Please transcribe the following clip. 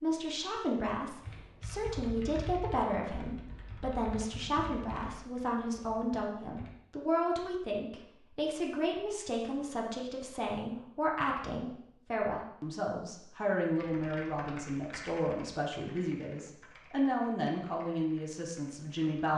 Mr. Chaffanbrass certainly did get the better of him, but then Mr. Chaffanbrass was on his own dunghill. The world, we think, makes a great mistake on the subject of saying, or acting, farewell. Themselves, hiring little Mary Robinson next door on especially busy days, and now and then calling in the assistance of Jimmy Bowser.